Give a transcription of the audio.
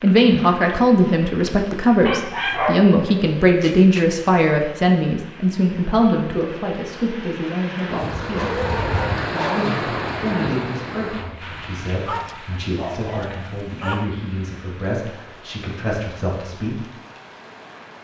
In vain Hawkeye called to him to respect the covers. The young Mohican braved the dangerous fire of his enemies, and soon compelled them to a flight as swift as his own headlong speed. She said, when she had so hard controlled the angry heavings of her breast, she could trust herself to speak.